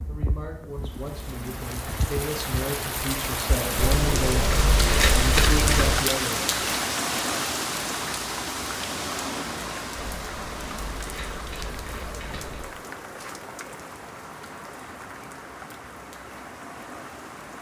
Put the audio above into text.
The remark was once made that a famous American preacher said, one way and two about the other.